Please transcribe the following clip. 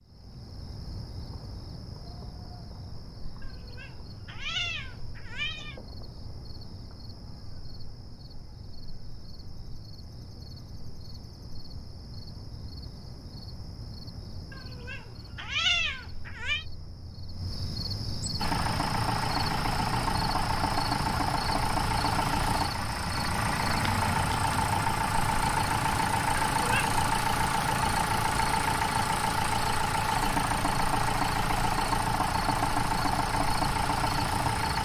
(no speech)